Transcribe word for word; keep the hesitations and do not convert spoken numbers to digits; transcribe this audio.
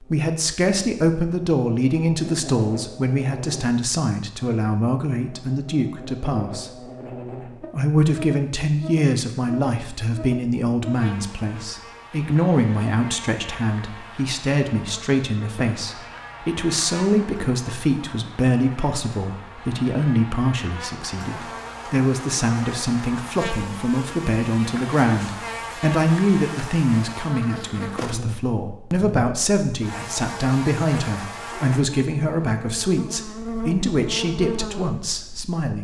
We had scarcely opened the door leading into the stalls when we had to stand aside to allow Marguerite and the Duke to pass. I would have given ten years of my life to have been in the old man's place. Ignoring my outstretched hand, he stared me straight in the face. It was solely because the feat was barely possible that he only partially succeeded. There was the sound of something flopping from off the bed onto the ground, and I knew that the thing was coming at me across the floor. One of about seventy had sat down behind her and was giving her a bag of sweets, into which she dipped at once, smiling.